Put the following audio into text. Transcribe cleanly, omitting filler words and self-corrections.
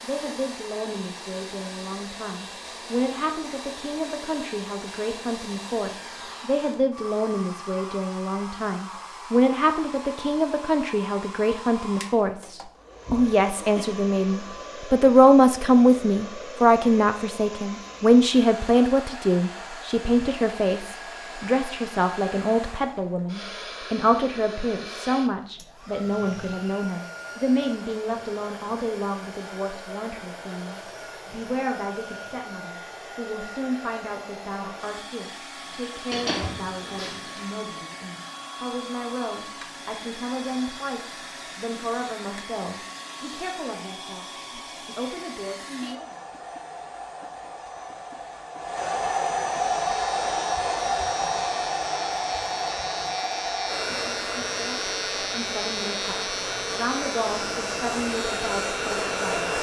They had lived alone in this graveyard a long time. When it happened that the king of the country held a great hunting court, they had lived alone in this way during a long time. When it happened that the king of the country held a great hunt in the forest. "Oh yes," answered the maiden, "but the roe must come with me, for I cannot forsake him." When she had planned what to do, she painted her face, dressed herself like an old peddler woman, and altered her appearance so much that no one could have known her. The maiden, being left alone all day long with the dwarfs, warned her, saying, "Beware of thy wicked stepmother, who will soon find out that thou art here. Take care that thou art nobody in. How is my roe? I can come again twice, then forever must go. Be careful of thyself, and open the door to me." And 7 little cups. Round the walls stood 7 little dogs full of flowers.